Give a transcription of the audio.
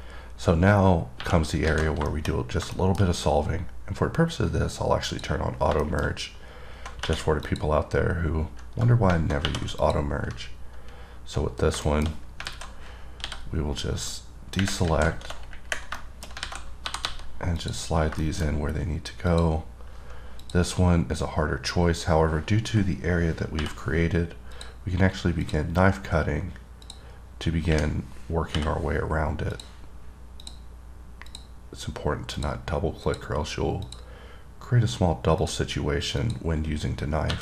So now comes the area where we do just a little bit of solving. And for the purpose of this, I'll actually turn on auto merge, just for the people out there who wonder why I never use auto merge. So with this one, we will just deselect and just slide these in where they need to go. This one is a harder choice. However, due to the area that we've created, we can actually begin knife cutting to begin working our way around it. It's important to not double click, or else you'll create a small double situation when using the knife.